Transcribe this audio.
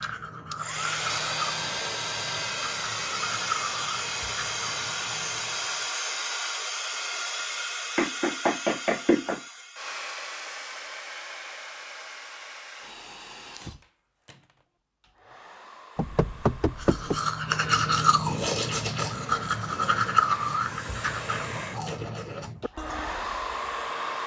(no speech)